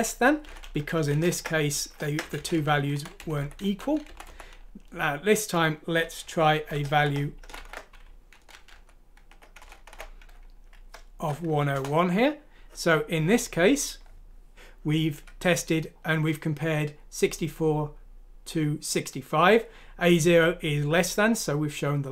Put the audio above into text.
less than, because in this case the two values weren't equal. Now this time let's try a value of 101 here. So in this case we've tested and we've compared 64 to 65. A0 is less than, so we've shown the